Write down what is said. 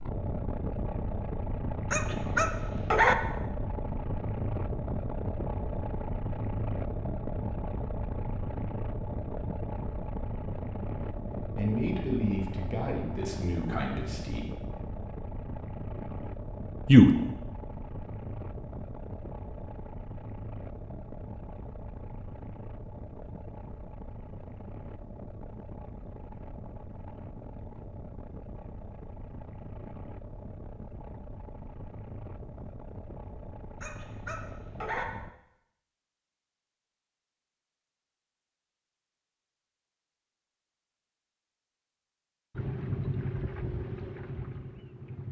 and made believe to guide this new kind of steed. Youth.